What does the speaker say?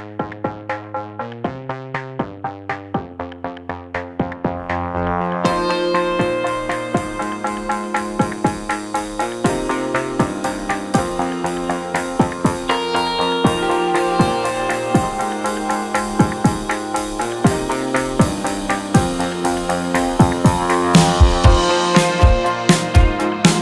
(no speech)